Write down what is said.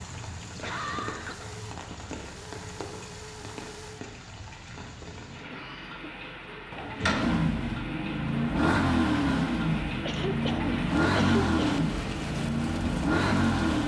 (no speech)